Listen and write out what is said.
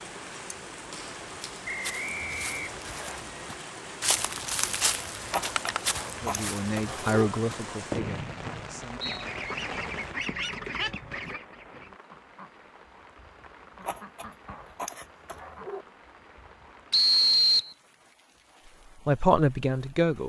The ornate hieroglyphical figure. My partner began to gurgle.